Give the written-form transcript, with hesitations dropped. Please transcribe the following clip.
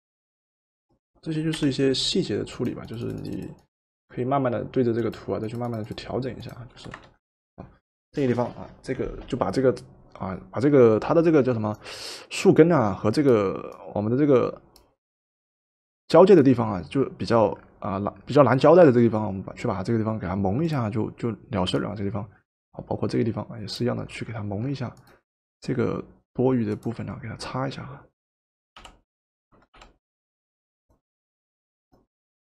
这些就是一些细节的处理吧，就是你可以慢慢的对着这个图啊，再去慢慢的去调整一下，就是这个地方啊，这个就把这个它的这个叫什么树根啊和这个我们的这个交界的地方啊，就比较难交代的这个地方，我们去把这个地方给它蒙一下就了事了啊。这个地方啊，包括这个地方啊也是一样的，去给它蒙一下这个多余的部分啊，给它擦一下啊。